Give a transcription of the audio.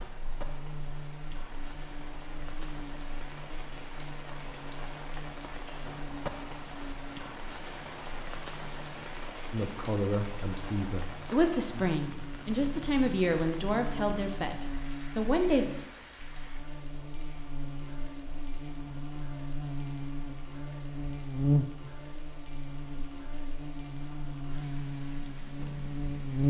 Of cholera and fever. It was the spring, and just the time of year when the dwarfs held their fete. So one day